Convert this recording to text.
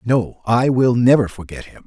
No, I will never forget him.